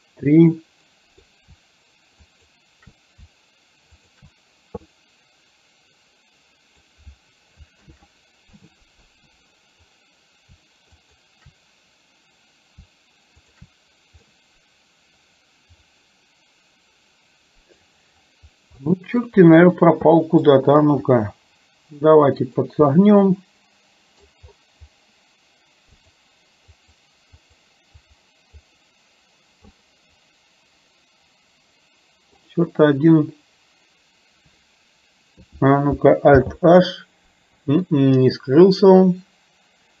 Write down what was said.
3, Ну, черт ты, наверное, пропал куда-то. А ну-ка, давайте подсогнем. Что-то один. А ну-ка, Alt-H. Не скрылся он.